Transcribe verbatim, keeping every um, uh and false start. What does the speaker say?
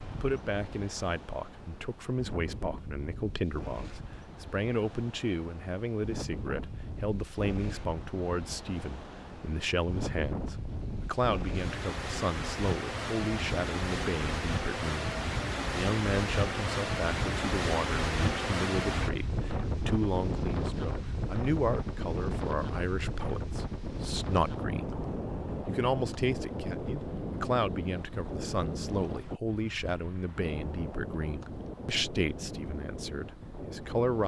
put it back in his side pocket, and took from his waist pocket a nickel tinderbox, sprang it open too, and having lit his cigarette, held the flaming spunk towards Stephen in the shell of his hands. A cloud began to cover the sun slowly, wholly shadowing the bay of the moon. The young man shoved himself backwards through the water and reached the middle of the creek, two long clean strokes. A new art color for our Irish poets. Snot green. You can almost taste it, can't you? A cloud began to cover the sun slowly, wholly shadowing the bay in deeper green. State, Stephen answered. His color